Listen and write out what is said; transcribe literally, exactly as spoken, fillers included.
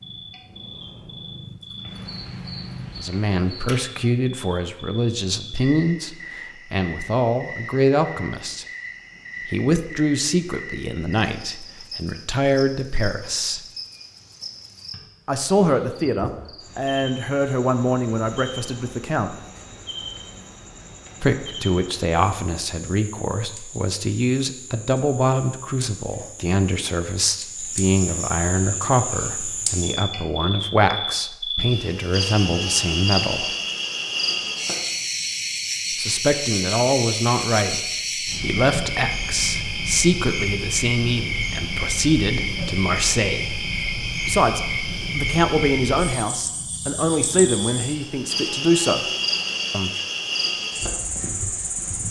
as a man persecuted for his religious opinions, and withal a great alchemist. He withdrew secretly in the night and retired to Paris. I saw her at the theatre and heard her one morning when I breakfasted with the Count. The trick to which the Theophanists had recourse was to use a double-bottomed crucible, the undersurface being of iron or copper, and the upper one of wax, painted to resemble the same metal. Suspecting that all was not right, he left Aix secretly the same evening and proceeded to Marseille. Besides, the Count will be in his own house and only see them when he thinks fit to do so. Um,